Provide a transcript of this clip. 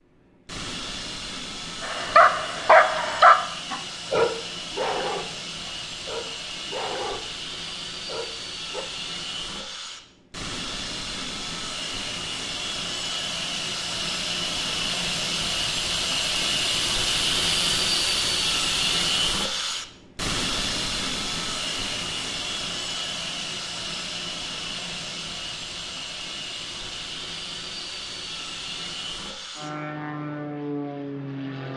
(no speech)